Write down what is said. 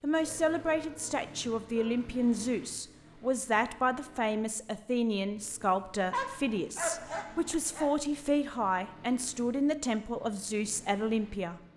The most celebrated statue of the Olympian Zeus was that by the famous Athenian sculptor Phidias, which was 40 feet high and stood in the temple of Zeus at Olympia.